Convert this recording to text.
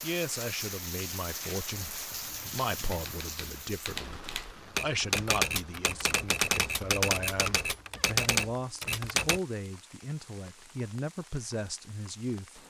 Yes, I should have made my fortune. My part would have been a different one. I should not be the insignificant fellow I am. For having lost in his old age the intellect he had never possessed in his youth,